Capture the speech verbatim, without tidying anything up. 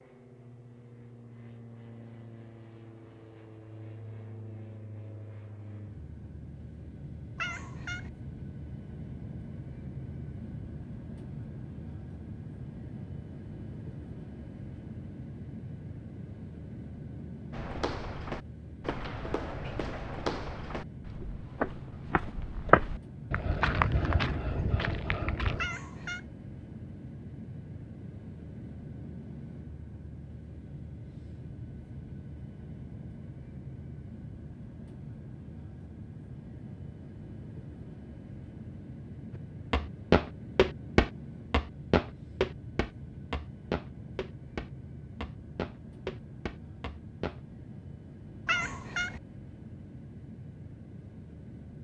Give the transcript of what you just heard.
(no speech)